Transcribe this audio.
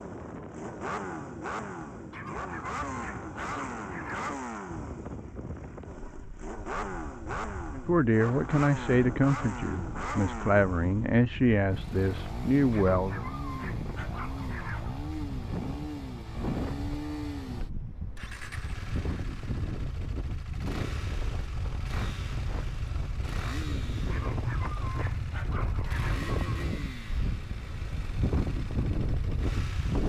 Poor dear, what can I say to comfort you, Miss Clavering, as she asked this new well.